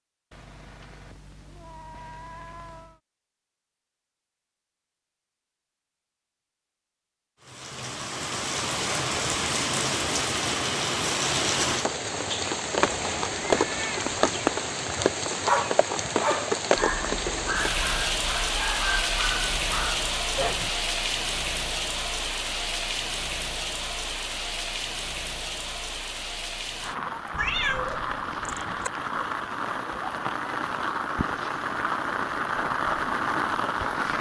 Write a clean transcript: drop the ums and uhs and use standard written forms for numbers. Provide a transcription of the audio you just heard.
(no speech)